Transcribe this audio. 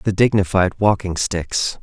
The dignified walking sticks.